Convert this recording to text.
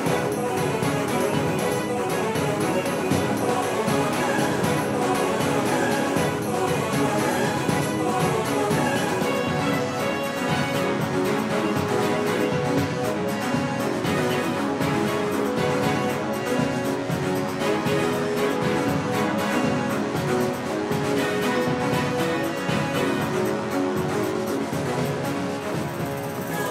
(no speech)